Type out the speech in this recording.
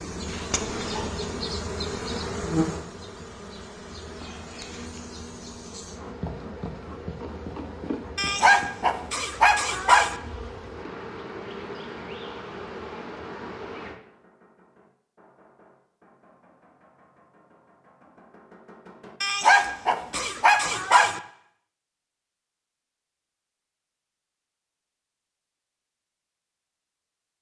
(no speech)